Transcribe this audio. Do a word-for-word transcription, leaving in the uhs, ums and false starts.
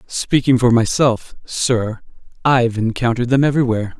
Speaking for myself, sir, I've encountered them everywhere.